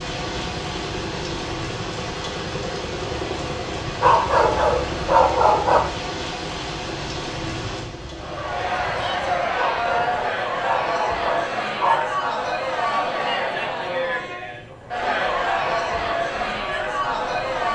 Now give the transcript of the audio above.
(no speech)